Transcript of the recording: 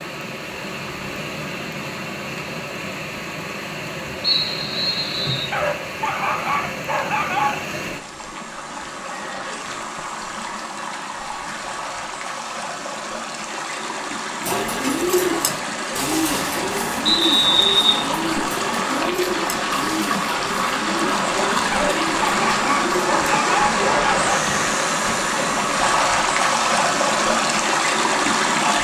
(no speech)